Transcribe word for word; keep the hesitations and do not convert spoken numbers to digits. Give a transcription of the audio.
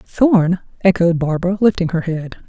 "Thorn?" echoed Barbara, lifting her head.